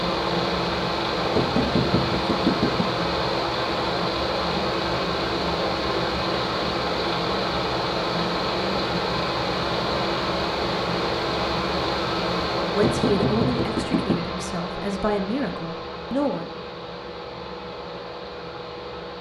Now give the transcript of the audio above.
Whence he had only extricated himself as by a miracle, no one